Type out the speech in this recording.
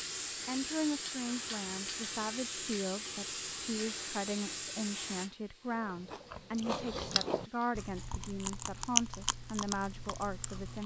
Entering a strange land, the savage feels that he is treading enchanted ground, and he takes steps to guard against the demons that haunt it and the magical arts of its